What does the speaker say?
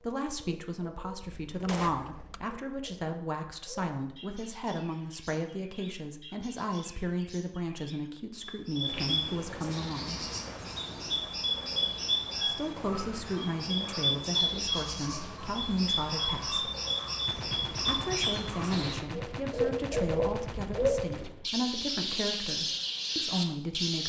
The last speech was an apostrophe to the mob, after which Zeb waxed silent, with his head among the spray of the acacias, and his eyes peering through the branches in acute scrutiny of him who was coming along. Still closely scrutinizing the trail of the Headless Horseman, Calhoun trotted past. After a short examination, he observed a trail altogether distinct and of a different character. Once only did he make